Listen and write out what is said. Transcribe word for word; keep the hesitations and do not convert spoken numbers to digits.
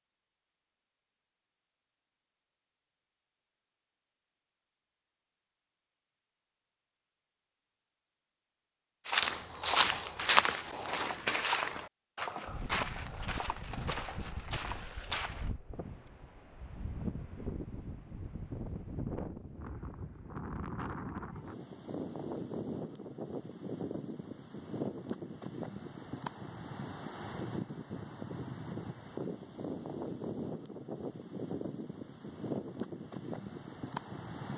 (no speech)